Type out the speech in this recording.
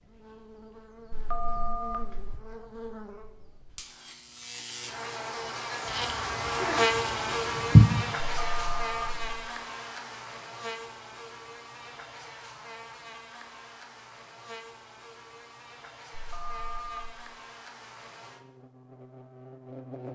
(no speech)